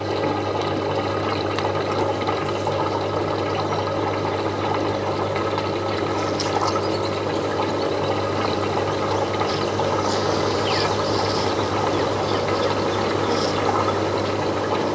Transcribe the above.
(no speech)